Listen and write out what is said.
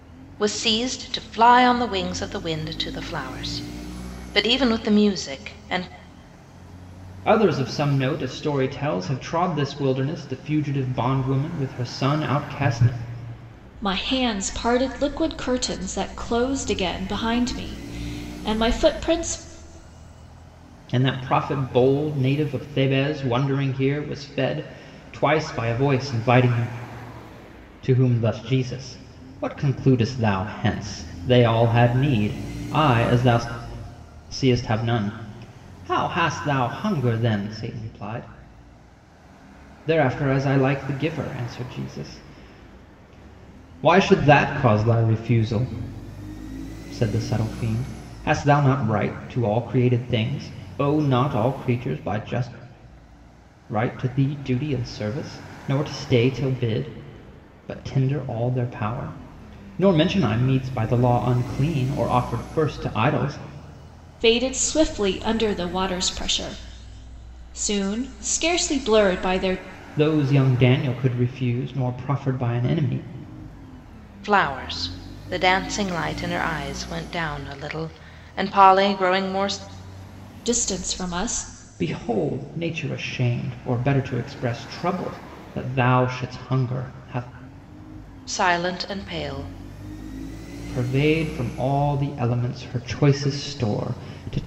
was seized to fly on the wings of the wind to the flowers. But even with the music and others of some note, as story tells, have trod this wilderness, the fugitive bondwoman with her son outcast. My hands parted liquid curtains that closed again behind me, and my footprints. And that prophet bold, native of Thebes, wandering here, was fed twice by a voice inviting him. To whom thus Jesus, what concludest thou hence? They all had need, I, as thou seest, have none. How hast thou hunger then? Satan replied. Thereafter as I like the giver, answered Jesus. Why should that cause thy refusal? Said the subtle fiend. Hast thou not right to all created things? Owe not all creatures by just right to thee duty and service, nor to stay till bid, but tender all their power? Nor mention I meats by the law unclean, or offered first to idols. Faded swiftly under the water's pressure. Soon, scarcely blurred by their those young Daniel could refuse, nor proffered by an enemy. Flowers, the dancing light in her eyes went down a little, and Polly, growing more distance from us, behold, nature ashamed, or better to express, troubled, that thou shouldst hunger, hath silent and pale, pervade from all the elements her choicest store,